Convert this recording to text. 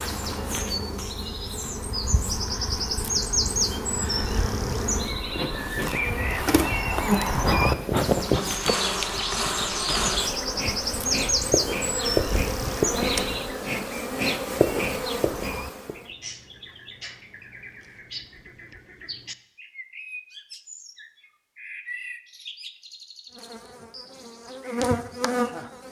(no speech)